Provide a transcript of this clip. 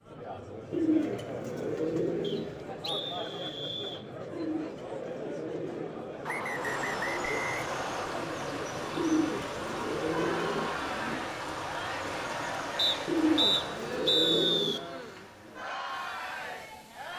(no speech)